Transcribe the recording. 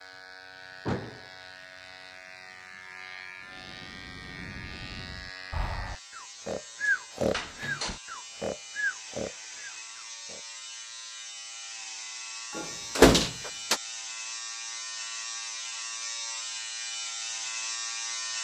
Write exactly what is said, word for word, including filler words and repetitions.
(no speech)